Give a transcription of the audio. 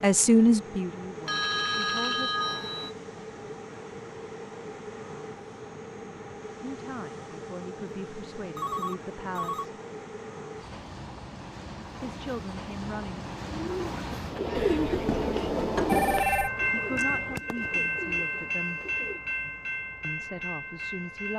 As soon as Beauty awoke, she told her in time before he could be persuaded to leave the palace. His children came running. He could not help weeping as he looked at them, and set off as soon as he liked.